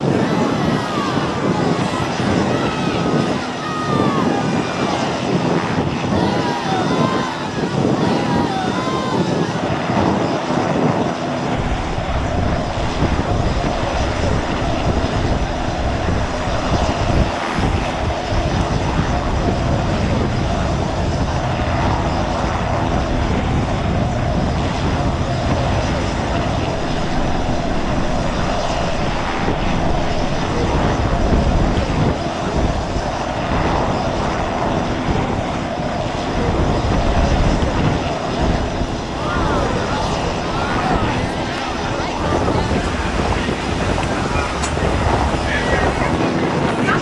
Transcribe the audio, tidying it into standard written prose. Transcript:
(no speech)